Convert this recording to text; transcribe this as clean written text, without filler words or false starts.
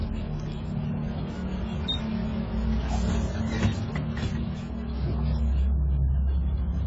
(no speech)